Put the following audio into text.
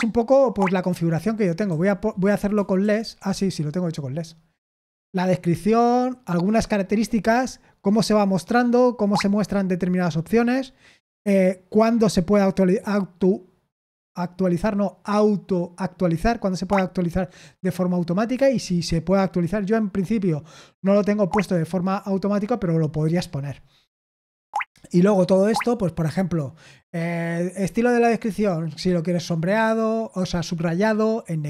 un poco pues la configuración que yo tengo. Voy a hacerlo con less. Ah, sí, lo tengo hecho con less. La descripción, algunas características, cómo se va mostrando, cómo se muestran determinadas opciones, cuándo se puede autoactualizar, cuándo se puede actualizar de forma automática y si se puede actualizar. Yo en principio no lo tengo puesto de forma automática, pero lo podrías poner. Y luego todo esto, pues por ejemplo, estilo de la descripción, si lo quieres sombreado, o sea, subrayado, en